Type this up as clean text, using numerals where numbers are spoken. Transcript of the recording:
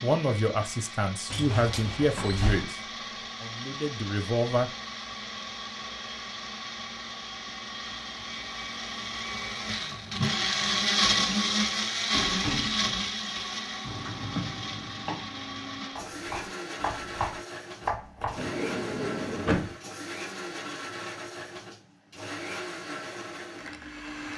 one of your assistants who has been here for years unloaded the revolver